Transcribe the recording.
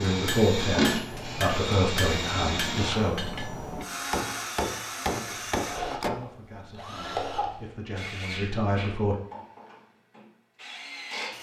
in the quartet after first going to hand the servant. Turn off the gas at night if the gentleman retired before